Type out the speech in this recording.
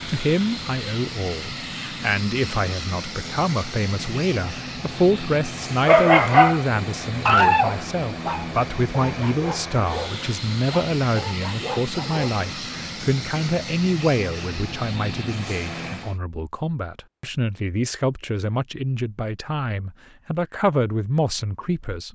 To him I owe all, and if I have not become a famous whaler, the fault rests neither with Niels Anderson nor with myself, but with my evil star, which has never allowed me in the course of my life to encounter any whale with which I might have engaged in honourable combat. Fortunately, these sculptures are much injured by time, and are covered with moss and creepers.